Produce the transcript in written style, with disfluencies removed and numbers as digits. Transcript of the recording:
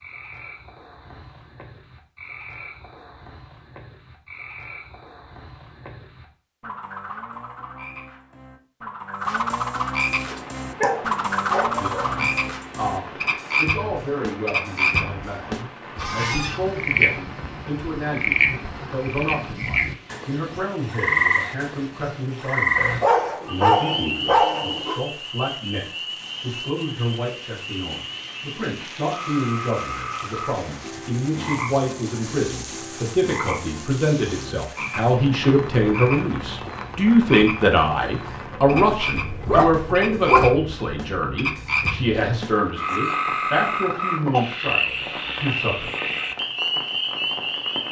It's all very well, he replied, laughing, as he strolled to get into an antechamber that was unoccupied. In her crowned head was a handsome crescent garden bed, located of soft black net, which closed her white chest and arms. The prince, not being governor of the province in which his wife was imprisoned, the difficulty presented itself how he should obtain her release. "Do you think that I, a Russian, who are afraid of a cold sleigh journey," she asked earnestly, after a few moments' silence, to suffer?